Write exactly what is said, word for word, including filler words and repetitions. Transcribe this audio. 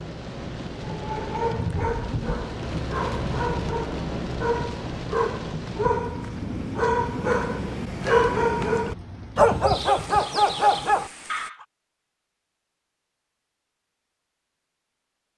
(no speech)